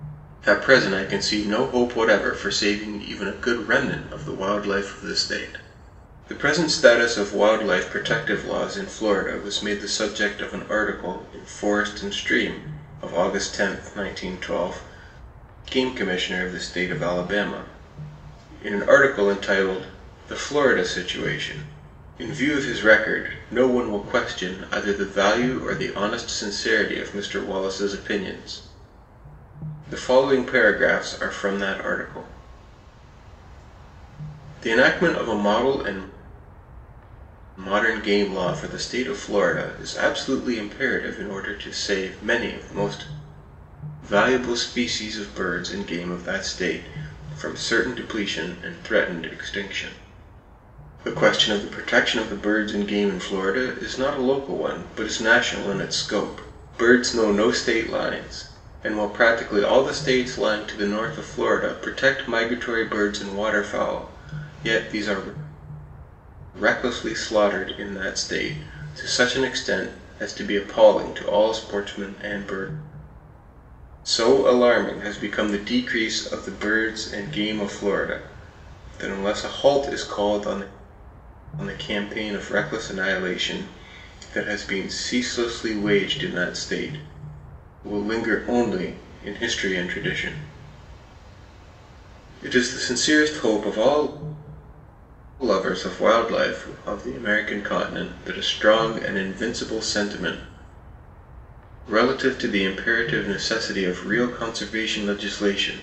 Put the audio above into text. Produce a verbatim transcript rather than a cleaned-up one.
At present I can see no hope whatever for saving even a good remnant of the wildlife of the state. The present status of wildlife protective laws in Florida was made the subject of an article in Forest and Stream of August tenth, nineteen twelve, Game Commissioner of the state of Alabama. In an article entitled, "The Florida Situation," in view of his record, no one will question either the value or the honest sincerity of Mister Wallace's opinions. The following paragraphs are from that article. The enactment of a model and modern game law for the state of Florida is absolutely imperative in order to save many of the most valuable species of birds and game of that state from certain depletion and threatened extinction. The question of the protection of the birds and game in Florida is not a local one, but is national in its scope. Birds know no state lines, and while practically all the states lying to the north of Florida protect migratory birds and waterfowl, yet these are recklessly slaughtered in that state to such an extent as to be appalling to all sportsmen and bird. So alarming has become the decrease of the birds and game of Florida, that unless a halt is called on the, on the campaign of reckless annihilation that has been ceaselessly waged in that state, will linger only in history and tradition. It is the sincerest hope of all lovers of wildlife of the American continent that a strong and invincible sentiment relative to the imperative necessity of real conservation legislation